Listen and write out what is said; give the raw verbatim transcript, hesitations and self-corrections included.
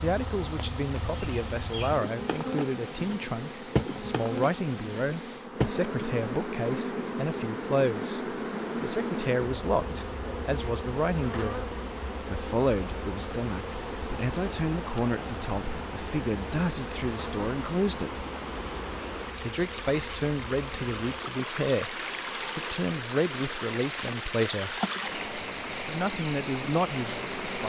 The articles which had been the property of Vassalaro included a tin trunk, a small writing bureau, a secretaire bookcase, and a few clothes. The secretaire was locked, as was the writing bureau. I followed. It was dark, but as I turned the corner at the top, a figure darted through the store and closed it. Cedric's face turned red to the roots of his hair. It turned red with relief and pleasure. For nothing that is not his